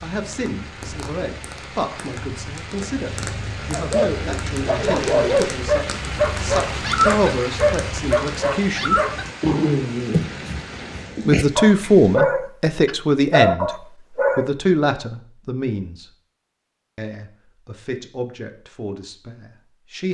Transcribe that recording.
I have sinned, says I read, but, my good sir, consider, you have no natural intent to put such barbarous threats into execution. With the two former, ethics were the end, with the two latter, the means. A fit object for despair.